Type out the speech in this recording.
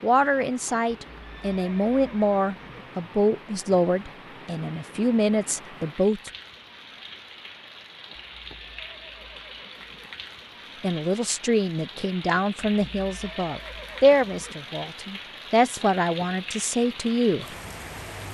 Water in sight. In a moment more, a boat is lowered, and in a few minutes, the boat in a little stream that came down from the hills above. There, Mr. Walton, that's what I wanted to say to you.